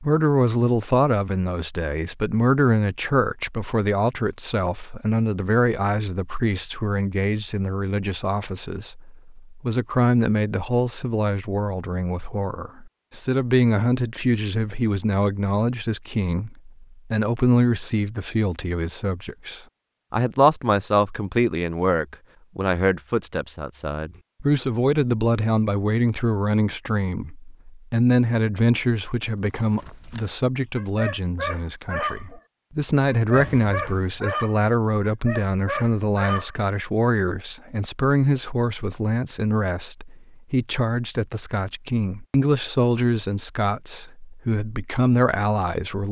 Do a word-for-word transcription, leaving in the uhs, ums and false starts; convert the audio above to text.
Murder was little thought of in those days, but murder in a church, before the altar itself, and under the very eyes of the priests who were engaged in their religious offices, was a crime that made the whole civilized world ring with horror. Instead of being a hunted fugitive, he was now acknowledged as king, and openly received the fealty of his subjects. I had lost myself completely in work when I heard footsteps outside. Bruce avoided the bloodhound by wading through a running stream, and then had adventures which have become the subject of legends in his country. This knight had recognized Bruce as the latter rode up and down in front of the line of Scottish warriors, and spurring his horse with lance in rest, he charged at the Scotch king. English soldiers and Scots, who had become their allies, were